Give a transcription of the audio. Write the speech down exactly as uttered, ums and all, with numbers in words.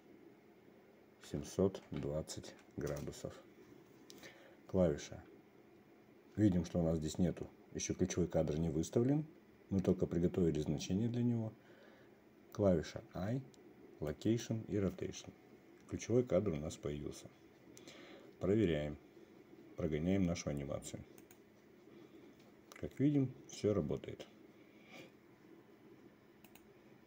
семьсот двадцать градусов. Клавиша. Видим, что у нас здесь нету. Еще ключевой кадр не выставлен. Мы только приготовили значение для него. Клавиша I, Location и Rotation. Ключевой кадр у нас появился. Проверяем. Прогоняем нашу анимацию. Как видим, все работает.